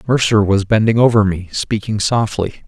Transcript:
Mercer was bending over me, speaking softly.